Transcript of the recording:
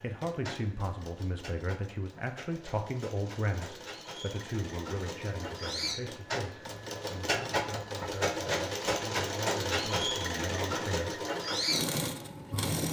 It hardly seemed possible to Miss Baker that she was actually talking to old Grannis, that the two were really chatting together face to face.